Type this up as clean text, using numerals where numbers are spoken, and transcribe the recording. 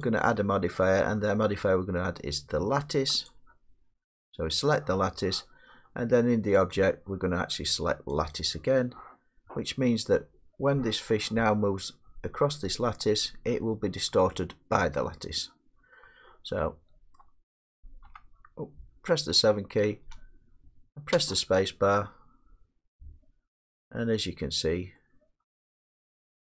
going to add a modifier, and the modifier we're going to add is the lattice. So we select the lattice, and then in the object we're going to actually select lattice again, which means that when this fish now moves across this lattice, it will be distorted by the lattice. So press the 7 key, press the space bar, and as you can see,